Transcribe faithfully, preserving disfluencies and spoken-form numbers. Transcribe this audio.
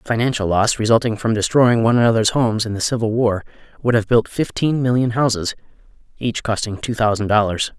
Financial loss resulting from destroying one another's homes in the Civil War would have built fifteen million houses, each costing two thousand dollars.